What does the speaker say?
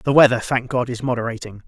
The weather, thank God, is moderating.